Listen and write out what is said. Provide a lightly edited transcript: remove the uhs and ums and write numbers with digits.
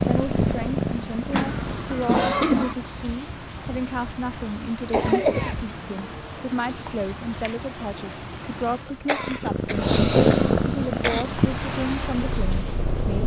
Fennel's strength and gentleness he wrought with his tools, having cast nothing into the ink of sheepskin. With mighty blows and delicate touches he brought thickness and substance into the wood till it poured glistening from the flames. Nay!